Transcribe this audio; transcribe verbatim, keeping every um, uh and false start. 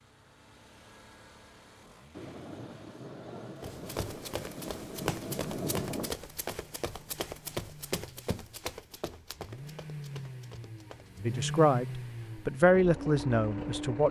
Be described, but very little is known as to what